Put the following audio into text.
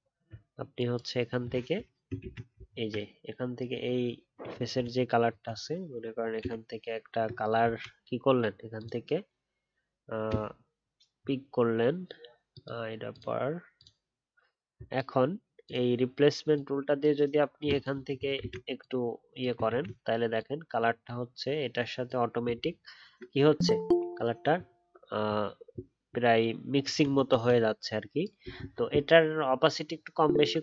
আপনি হচ্ছে এখান থেকে এই যে এখান থেকে এই ফেসের যে কালারটা আছে মনে করেন এখান থেকে একটা কালার কি করলেন এখান থেকে পিক করলেন এটা পর এখন এই রিপ্লেসমেন্ট টুলটা দিয়ে যদি আপনি এখান থেকে একটু ইয়ে করেন তাহলে দেখেন কালারটা হচ্ছে এটার সাথে অটোমেটিক কি হচ্ছে কালারটা প্রায় মিক্সিং মতো হয়ে যাচ্ছে আর কি। তো এটার অপাসিটি একটু কম বেশি